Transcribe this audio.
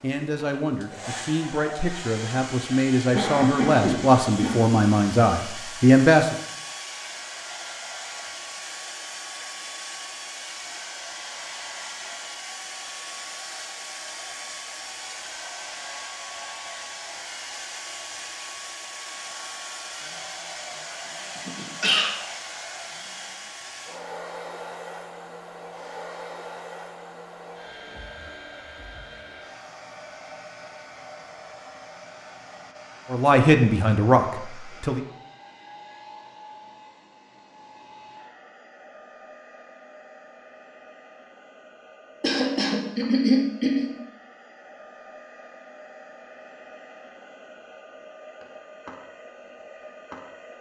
And as I wondered, a keen, bright picture of the hapless maid as I saw her last blossomed before my mind's eye. The ambassador. Or lie hidden behind a rock, till the...